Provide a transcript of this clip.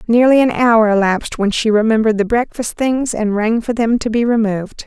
Nearly an hour elapsed when she remembered the breakfast things and rang for them to be removed.